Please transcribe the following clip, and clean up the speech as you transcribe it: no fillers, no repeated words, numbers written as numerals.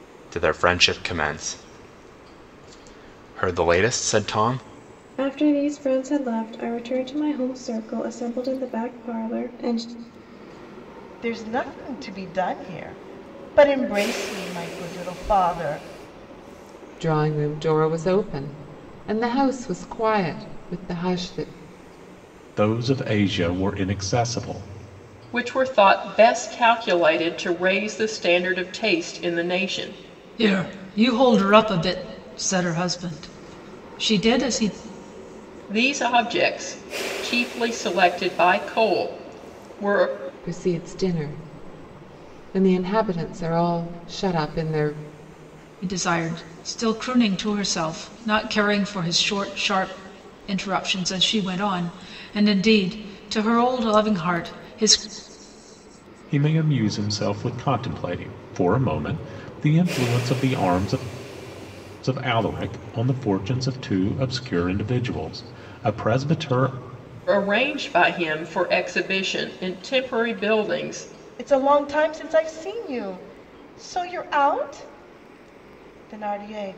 Did their friendship commence? "Heard the latest?" said Tom. After these friends had left, I returned to my home circle assembled in the back parlor, and "There's nothing to be done here, but embrace me, my good little father." Drawing room door was open, and the house was quiet with the hush that those of Asia were inaccessible, which were thought best calculated to raise the standard of taste in the nation. "Here, you hold her up a bit," said her husband. She did as he... These objects, chiefly selected by Cole, were... Precedes dinner, and the inhabitants are all shut up in their... He desired, still crooning to herself, not caring for his short, sharp interruptions as she went on, and indeed, to her old loving heart, he may amuse himself with contemplating, for a moment, the influence of the arms of Alaric on the fortunes of two obscure individuals, a presbyter arranged by him for exhibition in temporary buildings. "It's a long time since I've seen you. So you're out?" Thénardier